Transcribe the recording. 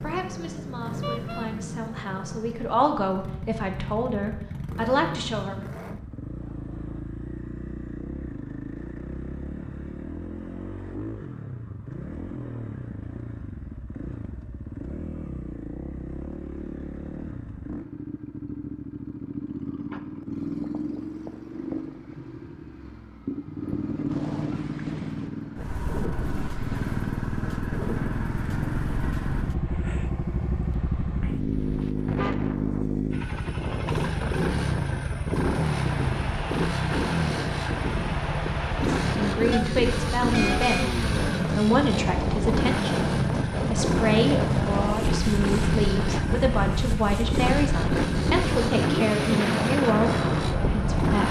Perhaps Mrs. Moss would plan to sell the house so we could all go if I'd told her. I'd like to show her. Green twigs fell in the bed, and one attracted his attention. A spray of broad, smooth leaves with a bunch of whitish berries on it. Ethel will take care of you in the new world.